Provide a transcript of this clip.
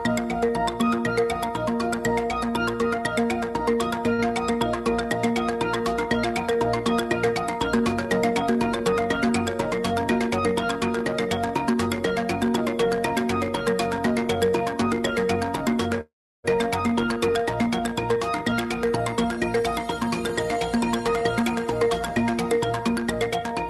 (no speech)